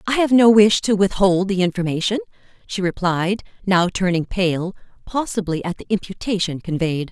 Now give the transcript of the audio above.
"I have no wish to withhold the information," she replied, now turning pale, possibly at the imputation conveyed.